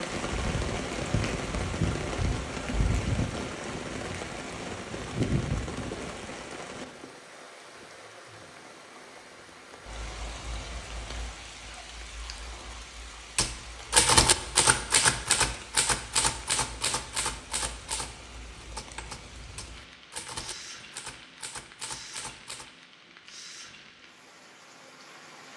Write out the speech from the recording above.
(no speech)